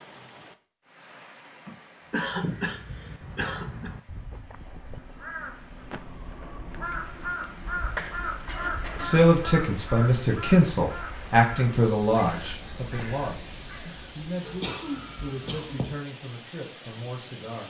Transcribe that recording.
Sale of tickets by Mr. Kinsel, acting for the lodge. Had been launched. He met Julie, who was just returning from a trip for more cigars.